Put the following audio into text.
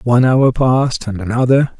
1 hour passed, and another.